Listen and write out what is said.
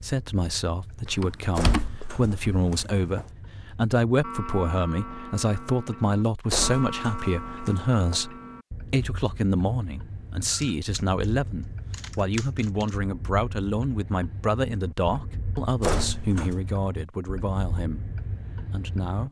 said to myself that she would come when the funeral was over, and I wept for poor Hermie as I thought that my lot was so much happier than hers. 8 o'clock in the morning, and see, it is now 11, while you have been wandering about alone with my brother in the dark. All others whom he regarded would revile him, and now